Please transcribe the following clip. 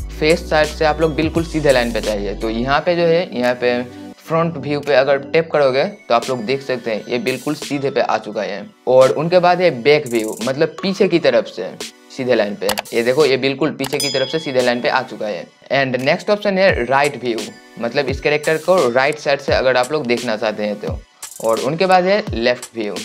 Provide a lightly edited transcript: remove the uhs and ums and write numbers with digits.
Face side से आप लोग बिल्कुल सीधे लाइन पे चाहिए। तो यहाँ पे जो है, यहाँ पे फ्रंट व्यू पे अगर टैप करोगे तो आप लोग देख सकते हैं ये बिल्कुल सीधे पे आ चुका है। और उनके बाद है बैक व्यू, मतलब पीछे की तरफ से सीधे लाइन पे। ये देखो ये बिल्कुल पीछे की तरफ से सीधे लाइन पे आ चुका है। एंड नेक्स्ट ऑप्शन है राइट व्यू, मतलब इस कैरेक्टर को राइट साइड से अगर आप लोग देखना चाहते हैं तो। और उनके बाद है लेफ्ट व्यू।